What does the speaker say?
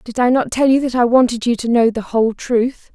Did I not tell you that I wanted you to know the whole truth?